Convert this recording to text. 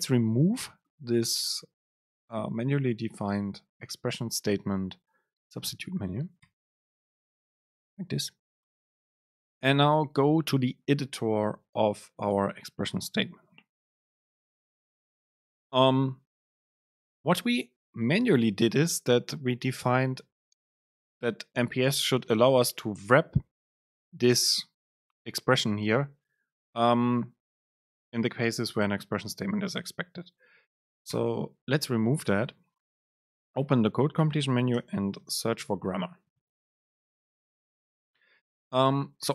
remove this manually defined expression statement substitute menu, like this. And now go to the editor of our expression statement. What we manually did is that we defined that MPS should allow us to wrap this expression here in the cases where an expression statement is expected. So let's remove that. Open the code completion menu and search for grammar. So